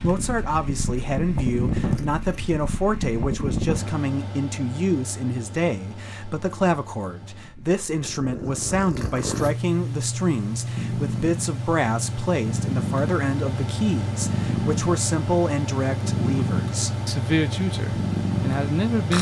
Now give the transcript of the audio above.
Mozart obviously had in view not the pianoforte, which was just coming into use in his day, but the clavichord. This instrument was sounded by striking the strings with bits of brass placed in the farther end of the keys, which were simple and direct levers. Severe tutor, and had never been